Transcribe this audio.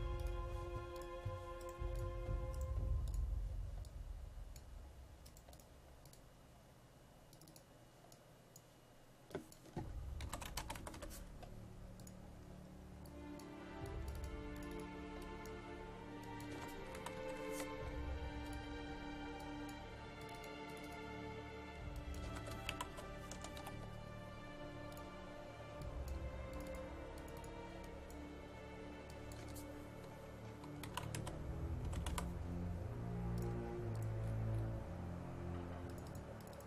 (no speech)